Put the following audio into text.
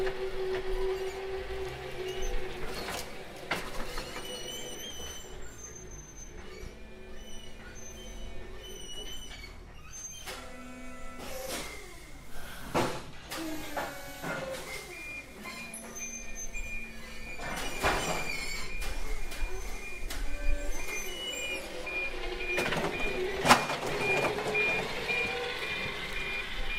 (no speech)